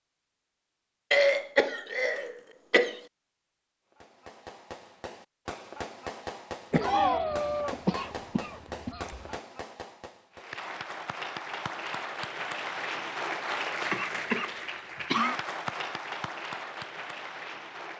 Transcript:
(no speech)